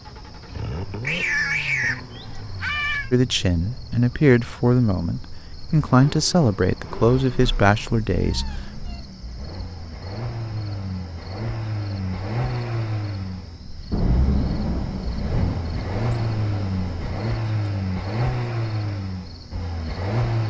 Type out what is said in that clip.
through the chin, and appeared, for the moment, inclined to celebrate the close of his bachelor days.